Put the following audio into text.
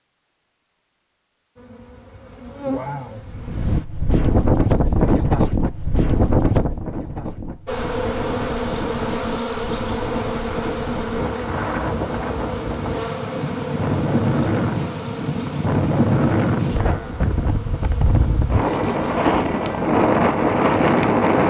Wow.